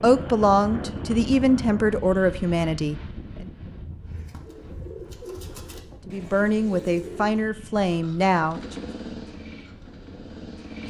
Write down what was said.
Oak belonged to the even-tempered order of humanity, to be burning with a finer flame now.